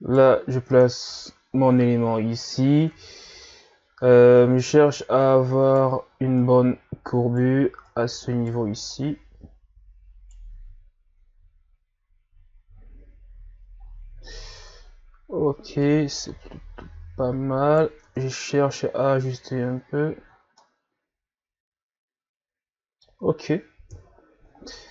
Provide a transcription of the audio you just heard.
Là, je place mon élément ici. Je cherche à avoir une bonne courbure à ce niveau ici. Ok, c'est plutôt pas mal. Je cherche à ajuster un peu. Ok.